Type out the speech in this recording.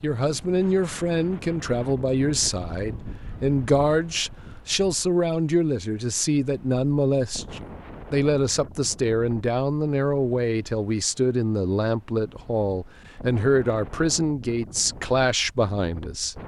Your husband and your friend can travel by your side, and guards shall surround your litter to see that none molest you. They led us up the stair and down the narrow way till we stood in the lamplit hall and heard our prison gates clash behind us.